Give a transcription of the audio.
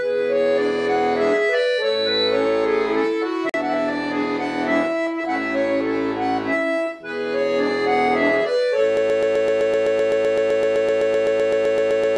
(no speech)